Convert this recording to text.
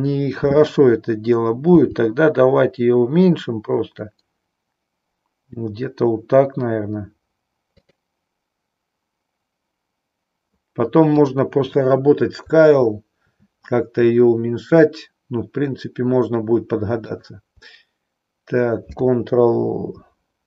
нехорошо это дело будет. Тогда давайте ее уменьшим просто. Где-то вот так, наверное. Потом можно просто работать с Kyle. Как-то ее уменьшать. Ну, в принципе, можно будет подгадаться. Так, Ctrl